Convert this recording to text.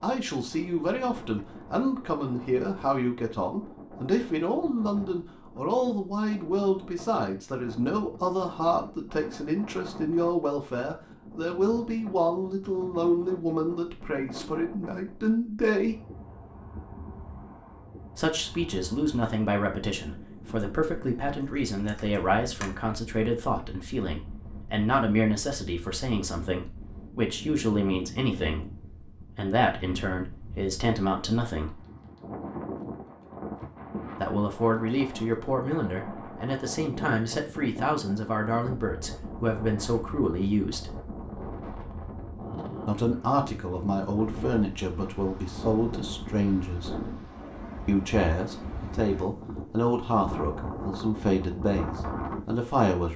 I shall see you very often, and come and hear how you get on, and if in all London, or all the wide world besides, there is no other heart that takes an interest in your welfare, there will be one little lonely woman that prays for it night and day." Such speeches lose nothing by repetition, for the perfectly patent reason that they arise from concentrated thought and feeling, and not a mere necessity for saying something, which usually means anything, and that, in turn, is tantamount to nothing. That will afford relief to your poor milliner, and at the same time set free thousands of our darling birds who have been so cruelly used. Not an article of my old furniture but will be sold to strangers. New chairs, a table, an old hearthrug, and some faded baize, and a fire was